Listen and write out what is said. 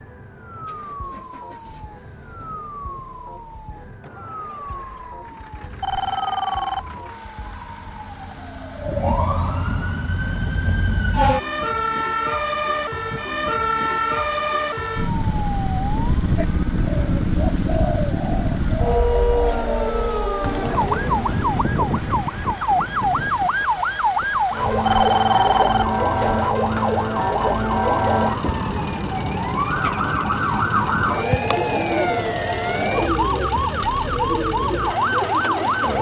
(no speech)